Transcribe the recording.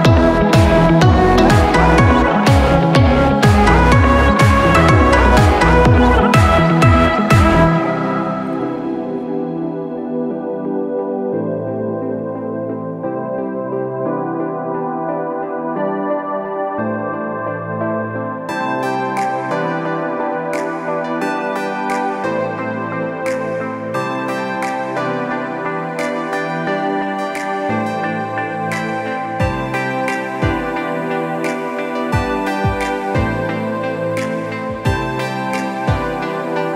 (no speech)